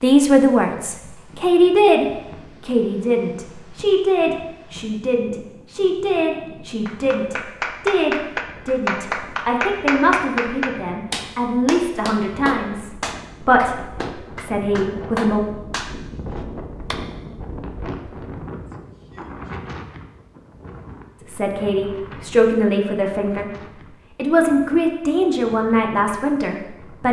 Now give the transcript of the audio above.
These were the words. Katie did. Katie didn't. She did. She didn't. She did. She didn't. Did. Didn't. I think they must have repeated them at least 100 times. But, said he with a moan. Said Katie, stroking the leaf with her finger. It was in great danger one night last winter.